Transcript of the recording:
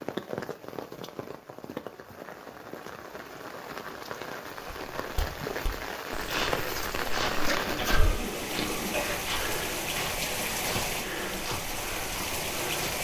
(no speech)